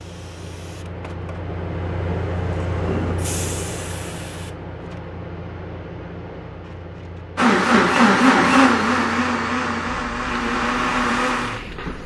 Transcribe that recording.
(no speech)